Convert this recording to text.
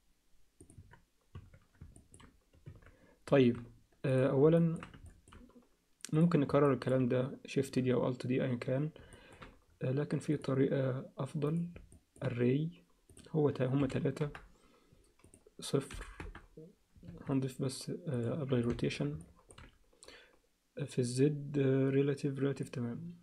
طيب اولا ممكن نكرر الكلام ده Shift دي او Alt دي ايا كان، لكن في طريقة افضل. array هما 3 0. هنضيف بس apply rotation في الزد relative تمام.